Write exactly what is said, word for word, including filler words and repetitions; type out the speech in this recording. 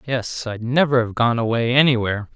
Yes, I'd never have gone away anywhere.